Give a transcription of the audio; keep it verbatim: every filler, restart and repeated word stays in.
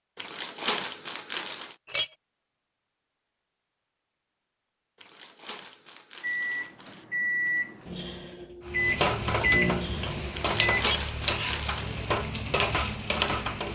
(no speech)